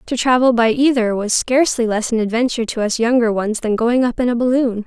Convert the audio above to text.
To travel by either was scarcely less an adventure to us younger ones than going up in a balloon.